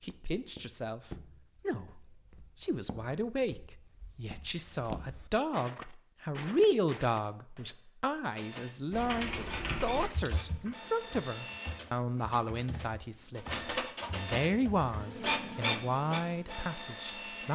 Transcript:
He pinched herself. No, she was wide awake. Yet she saw a dog, a real dog, with eyes as large as saucers in front of her. Down the hollow inside he slipped, and there he was, in a wide passage.